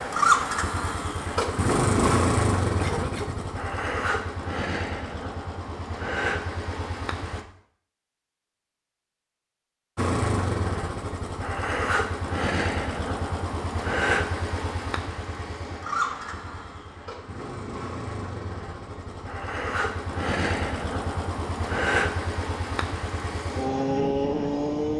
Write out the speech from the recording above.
(no speech)